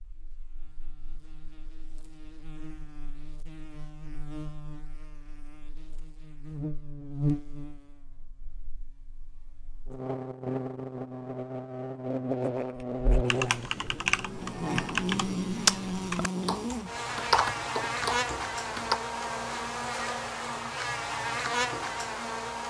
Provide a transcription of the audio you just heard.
(no speech)